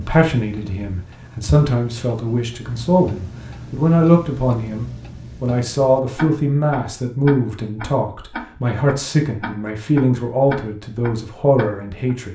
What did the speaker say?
passionated him, and sometimes felt a wish to console him. But when I looked upon him, when I saw the filthy mass that moved and talked, my heart sickened and my feelings were altered to those of horror and hatred.